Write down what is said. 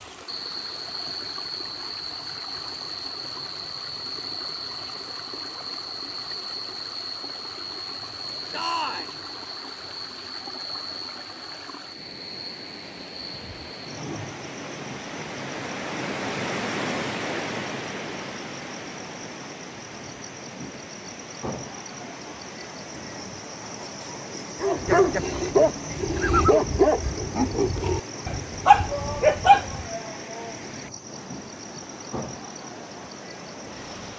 Die!